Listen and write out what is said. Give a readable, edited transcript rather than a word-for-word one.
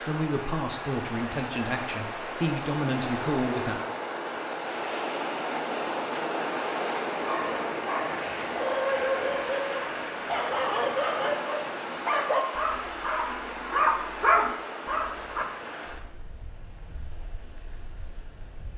When we were past thought or intelligent action, he, dominant and cool without